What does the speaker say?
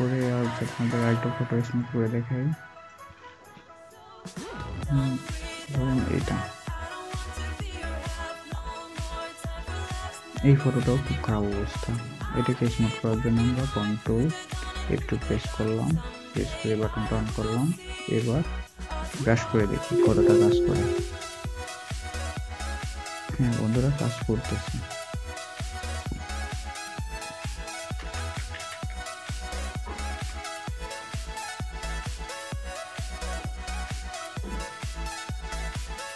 করে আর আপনাদের আরেকটা ফটো স্মুথ করে দেখাই। এটা এই ফটোটাও খুব খারাপ অবস্থা। এটাকে স্মুথ করার জন্য আমরা কন্ট্রোল একটু প্রেস করলাম, প্রেস করে বাটনটা অন করলাম। এবার ব্রাশ করে দেখি কতটা কাজ করে। হ্যাঁ বন্ধুরা, কাজ করতেছে।